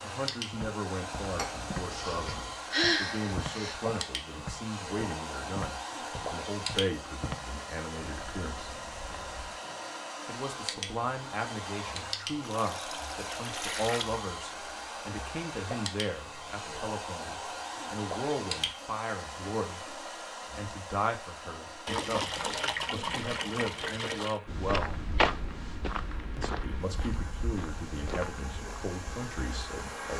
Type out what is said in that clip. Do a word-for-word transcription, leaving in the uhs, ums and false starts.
The hunters never went far from Fort Strother. The game was so plentiful that it seemed waiting their gun, and the whole bay produced an animated appearance. It was the sublime abnegation of true love that comes to all lovers, and it came to him there, at the telephone, in a whirlwind fire of glory, and to die for her himself was to have lived and loved well. It must be peculiar to the inhabitants of cold countries, said